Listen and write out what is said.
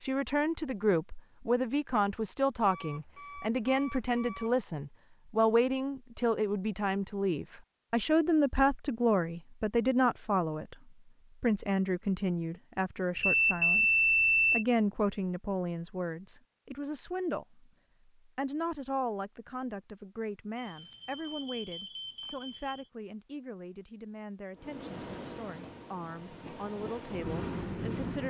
She returned to the group where the Vicomte was still talking, and again pretended to listen, while waiting till it would be time to leave. "I showed them the path to glory, but they did not follow it," Prince Andrew continued, after a short silence, again quoting Napoleon's words. "It was a swindle, and not at all like the conduct of a great man." Everyone waited, so emphatically and eagerly did he demand their attention to his story. Armed on a little table and considered